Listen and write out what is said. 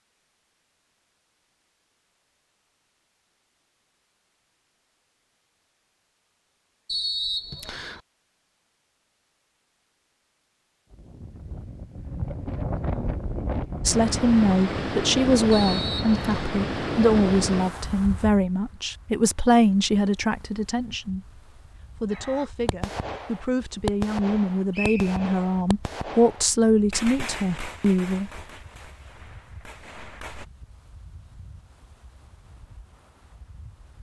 Let him know that she was well and happy and always loved him very much. It was plain she had attracted attention, for the tall figure, who proved to be a young woman with a baby on her arm, walked slowly to meet her, Evil.